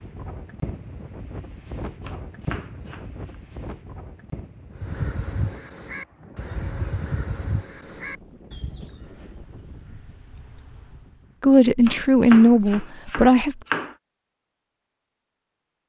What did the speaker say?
Good and true and noble, but I have